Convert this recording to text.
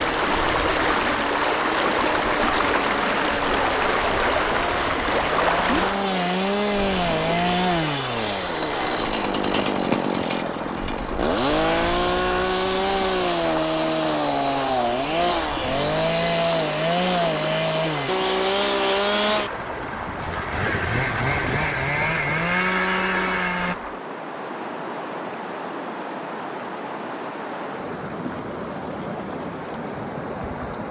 (no speech)